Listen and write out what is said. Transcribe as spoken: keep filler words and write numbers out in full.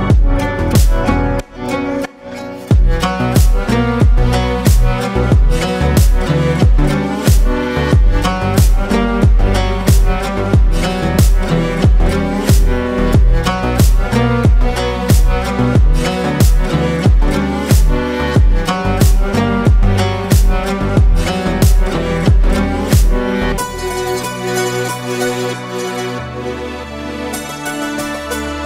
(no speech)